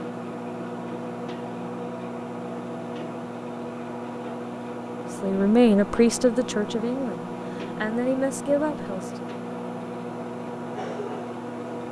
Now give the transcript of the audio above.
Remain a priest of the Church of England, and that he must give up Helston.